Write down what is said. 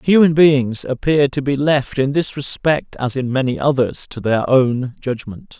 Human beings appear to be left in this respect, as in many others, to their own judgment.